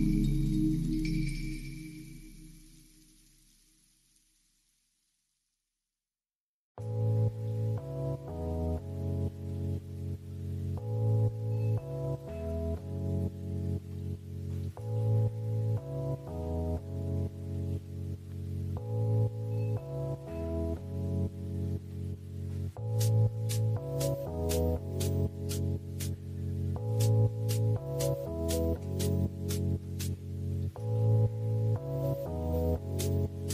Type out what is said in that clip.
(no speech)